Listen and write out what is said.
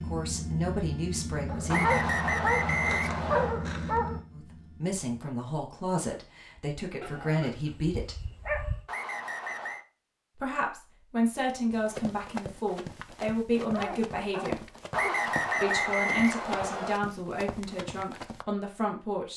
Of course, nobody knew Sprague was in there. Missing from the hall closet, they took it for granted he'd beat it. Perhaps, when certain girls come back in the fall, they will be on their good behaviour. Each for an enterprising damsel will open to a trunk on the front porch